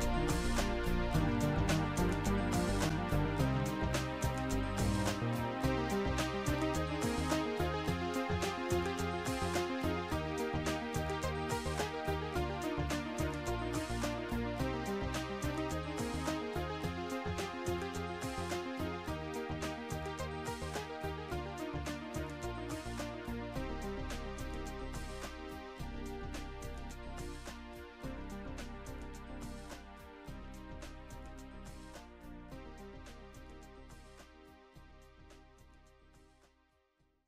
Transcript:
(no speech)